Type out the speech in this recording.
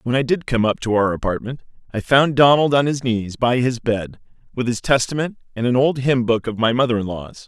When I did come up to our apartment, I found Donald on his knees by his bed, with his Testament and an old hymn book of my mother-in-law's.